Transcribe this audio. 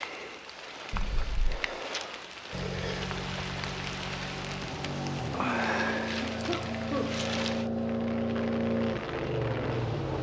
(no speech)